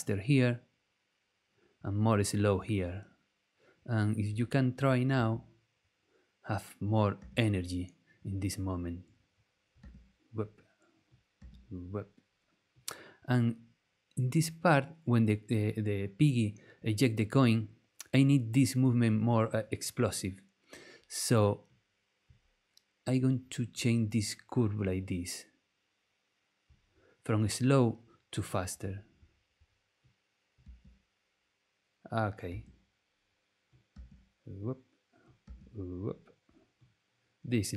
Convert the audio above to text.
here and more slow here. And if you can try now, have more energy in this moment. Whoop, whoop. And in this part, when the piggy eject the coin, I need this movement more explosive. So I'm going to change this curve like this, from slow to faster. Okay. Whoop, whoop. This